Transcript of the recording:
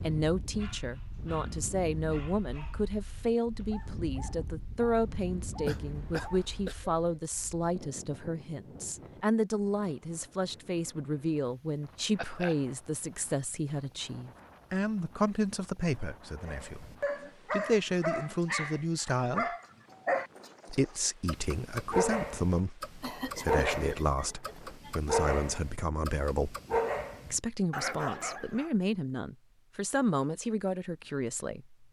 and no teacher, not to say no woman, could have failed to be pleased at the thorough painstaking with which he followed the slightest of her hints, and the delight his flushed face would reveal when she praised the success he had achieved. "And the contents of the paper," said the nephew. "Did they show the influence of the new style?" "It's eating a chrysanthemum," said Ashley at last, when the silence had become unbearable. Expecting a response, but Mary made him none. For some moments he regarded her curiously.